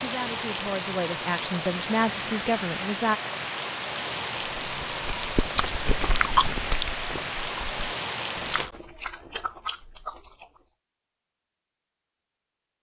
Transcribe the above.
His attitude towards the latest actions of His Majesty's government was that